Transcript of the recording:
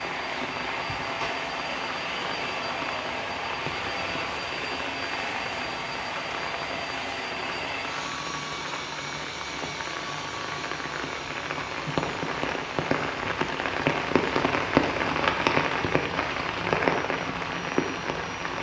(no speech)